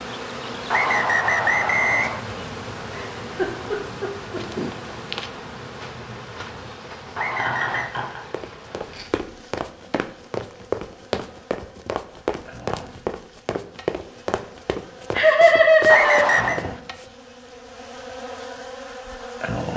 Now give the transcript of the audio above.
(no speech)